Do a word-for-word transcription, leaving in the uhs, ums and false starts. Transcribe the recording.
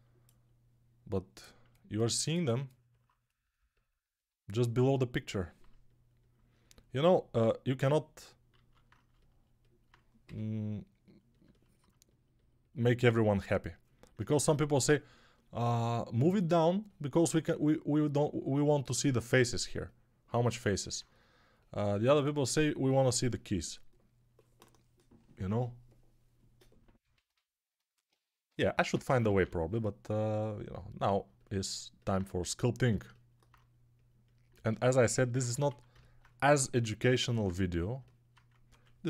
but you are seeing them just below the picture. You know, uh, you cannot mm, make everyone happy, because some people say, uh, move it down because we can we we don't we want to see the faces here. How much faces? Uh, the other people say we want to see the keys. You know. Yeah, I should find a way probably, but uh, you know, now is time for sculpting. And as I said, this is not as educational video. This